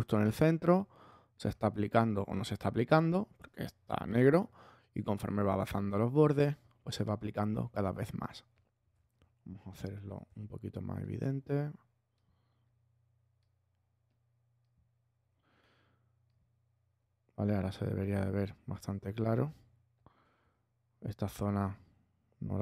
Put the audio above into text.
justo en el centro, se está aplicando o no se está aplicando, porque está negro, y conforme va avanzando los bordes, pues se va aplicando cada vez más. Vamos a hacerlo un poquito más evidente. Vale, ahora se debería de ver bastante claro. Esta zona